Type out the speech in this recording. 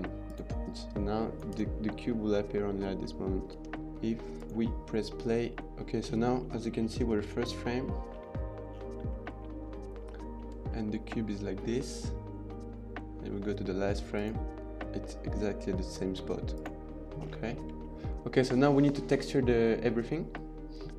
the points. So now the cube will appear only at this moment. If we press play, okay, so now as you can see we're first frame and the cube is like this, and we go to the last frame, it's exactly the same spot. Okay, so now we need to texture everything.